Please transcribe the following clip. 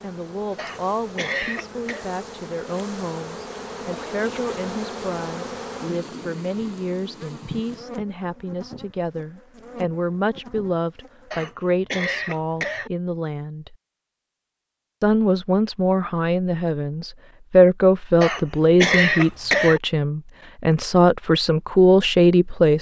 and the wolves all went peacefully back to their own homes, and Ferko and his bride lived for many years in peace and happiness together, and were much beloved by great and small in the land. The sun was once more high in the heavens. Ferko felt the blazing heat scorch him, and sought for some cool, shady place